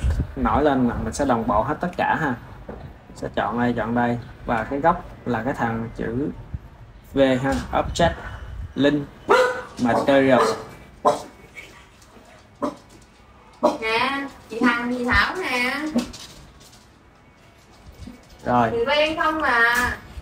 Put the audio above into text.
nổi lên là mình sẽ đồng bộ hết tất cả ha. Sẽ chọn đây và cái góc là cái thằng chữ V ha, Object Link Material. Nè, chị Thành, chị Thảo nè. Rồi. Người quen không mà.